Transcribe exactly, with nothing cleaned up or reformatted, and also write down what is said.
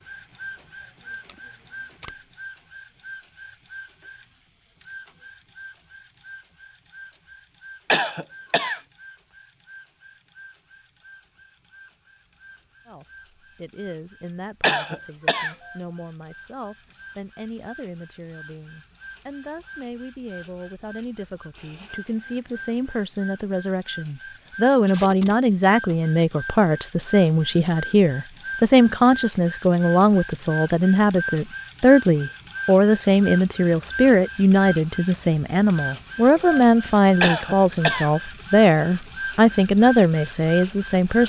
Self. It is, in that part of its existence, no more myself than any other immaterial being. And thus may we be able, without any difficulty, to conceive the same person at the resurrection, though in a body not exactly in make or parts the same which he had here, the same consciousness going along with the soul that inhabits it. Thirdly, or the same immaterial spirit united to the same animal. Wherever man finds what he calls himself, there, I think another may say, is the same person.